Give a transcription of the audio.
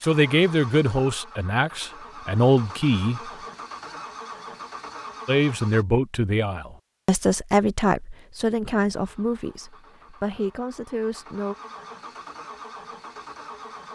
So they gave their good host an axe, an old key, slaves, and their boat to the isle. As does every type, certain kinds of movies, but he constitutes no